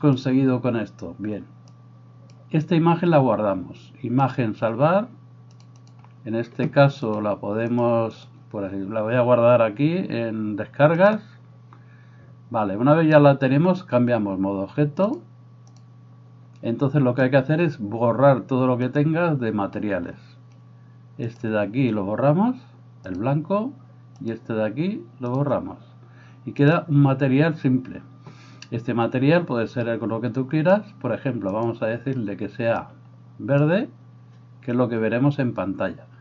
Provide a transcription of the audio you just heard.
conseguido con esto? Bien. Esta imagen la guardamos. Imagen salvar. En este caso la podemos, por así, la voy a guardar aquí en descargas. Vale, una vez ya la tenemos, cambiamos modo objeto. Entonces lo que hay que hacer es borrar todo lo que tengas de materiales. Este de aquí lo borramos, el blanco, y este de aquí lo borramos. Y queda un material simple. Este material puede ser con lo que tú quieras. Por ejemplo, vamos a decirle que sea verde, que es lo que veremos en pantalla.